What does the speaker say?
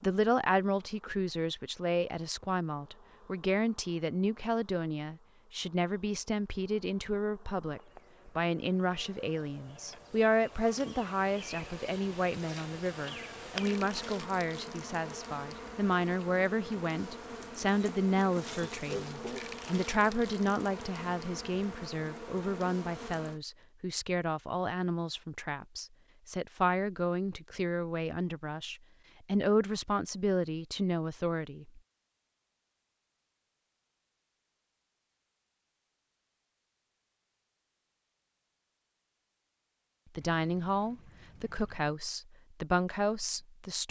The little Admiralty cruisers which lay at Esquimalt were guarantee that New Caledonia should never be stampeded into a republic by an inrush of aliens. We are at present the highest up of any white men on the river, and we must go higher to be satisfied. The miner, wherever he went, sounded the knell of fur trading, and the trapper did not like to have his game preserve overrun by fellows who scared off all animals from traps, set fire going to clear away underbrush, and owed responsibility to no authority. The dining hall, the cookhouse, the bunkhouse, the